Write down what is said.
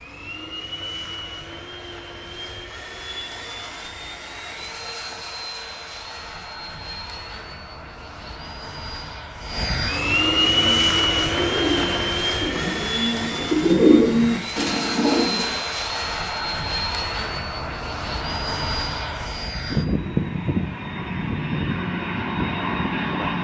Right.